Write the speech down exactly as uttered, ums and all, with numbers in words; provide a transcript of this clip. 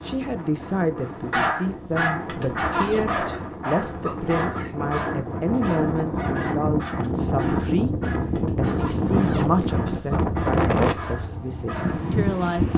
She had decided to deceive them, but feared lest the prince might at any moment indulge in some freak, as he seemed much upset by Rostóv's visit. Materialized